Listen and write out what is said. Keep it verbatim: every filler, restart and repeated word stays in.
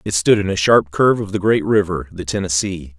It stood in a sharp curve of the great river, the Tennessee.